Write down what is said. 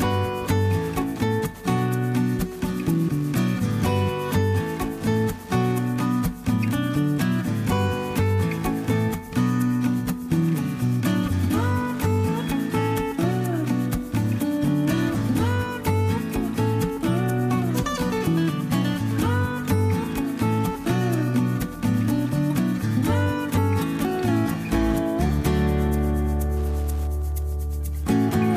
(no speech)